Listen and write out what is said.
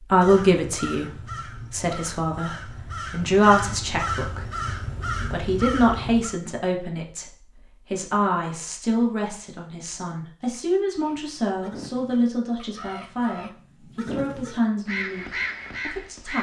"I will give it to you," said his father, and drew out his cheque-book. But he did not hasten to open it. His eyes still rested on his son. As soon as Montresor saw the little Duchess by the fire, he threw up his hands and knew, "If it's